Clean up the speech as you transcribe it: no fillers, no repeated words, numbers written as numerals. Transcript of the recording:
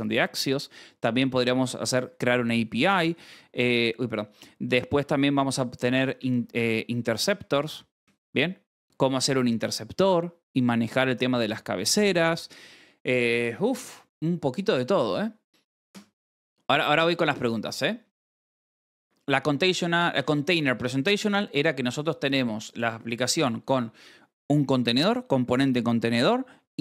de Axios. También podríamos crear una API. Después también vamos a tener interceptors. Bien, cómo hacer un interceptor y manejar el tema de las cabeceras. Un poquito de todo, ¿eh? Ahora voy con las preguntas, ¿eh? La container presentational era que nosotros tenemos la aplicación con un contenedor, componente contenedor,